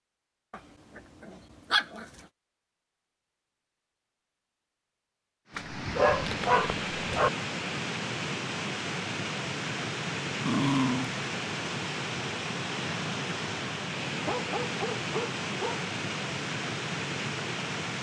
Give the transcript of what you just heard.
(no speech)